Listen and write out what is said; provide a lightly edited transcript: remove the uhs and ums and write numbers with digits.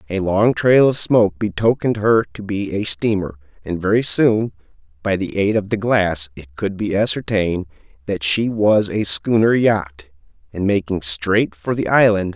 A long trail of smoke betokened her to be a steamer, and very soon, by the aid of the glass, it could be ascertained that she was a schooner yacht, and making straight for the island